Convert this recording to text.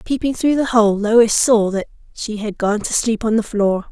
Peeping through the hole, Lois saw that she had gone to sleep on the floor.